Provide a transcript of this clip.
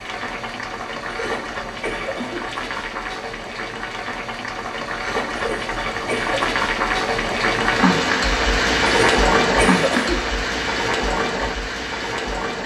(no speech)